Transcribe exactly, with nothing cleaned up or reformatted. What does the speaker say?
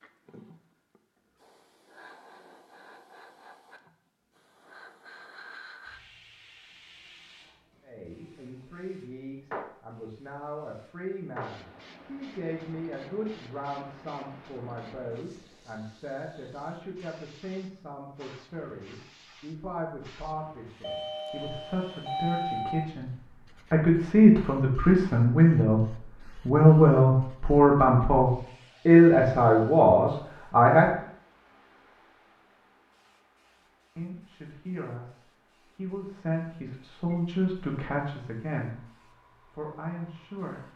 In three weeks I was now a free man. He gave me a good round sum for my boat and said that I should get the same sum for Surrey if I would part with him. It was such a dirty kitchen. I could see it from the prison window. Well, well, poor Bampo. Ill as I was, I had... He should hear us. He will send his soldiers to catch us again, for I am sure